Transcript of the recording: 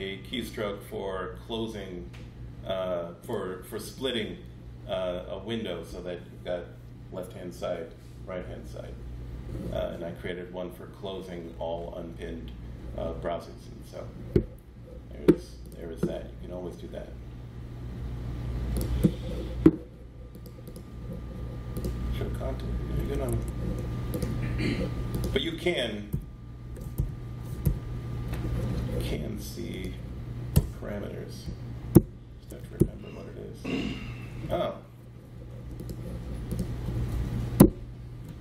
a keystroke for closing, for splitting a window so that you've got left-hand side, right-hand side. And I created one for closing all unpinned browsers. And so there is that. You can always do that. Show content. You know. But you can see parameters. Just have to remember what it is. Oh.